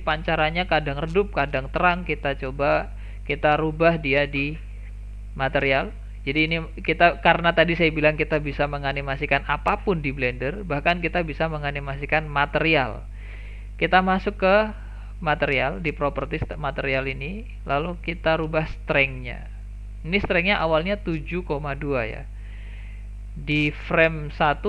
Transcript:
pancarannya kadang redup, kadang terang. Kita coba kita rubah dia di material. Jadi ini kita, karena tadi saya bilang kita bisa menganimasikan apapun di Blender, bahkan kita bisa menganimasikan material. Kita masuk ke material, di properties material ini, lalu kita rubah strength-nya. Ini strength-nya awalnya 7,2 ya. Di frame 1